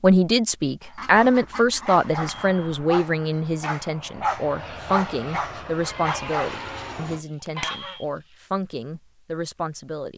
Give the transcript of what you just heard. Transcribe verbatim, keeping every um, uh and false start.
When he did speak, Adam at first thought that his friend was wavering in his intention, or funking the responsibility. In his intention, or funking the responsibility.